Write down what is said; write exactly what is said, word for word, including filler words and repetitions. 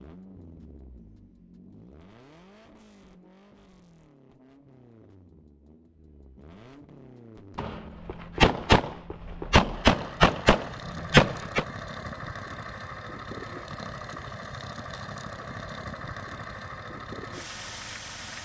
(no speech)